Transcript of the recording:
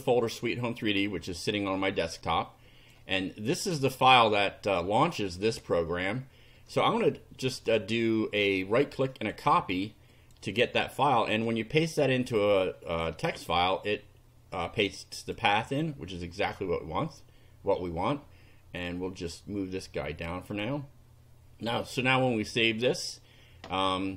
folder Sweet Home 3D, which is sitting on my desktop, and this is the file that launches this program. So I'm going to just do a right click and a copy to get that file, and when you paste that into a text file, it pastes the path in, which is exactly what we want. And we'll just move this guy down for now. So now when we save this,